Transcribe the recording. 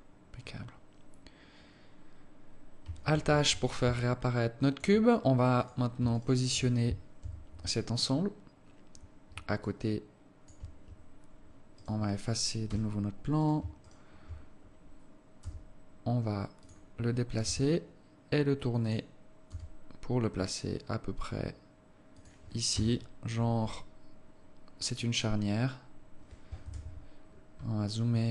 Impeccable. Alt H pour faire réapparaître notre cube. On va maintenant positionner cet ensemble. À côté, on va effacer de nouveau notre plan. On va le déplacer et le tourner pour le placer à peu près ici. Genre, c'est une charnière. On va zoomer.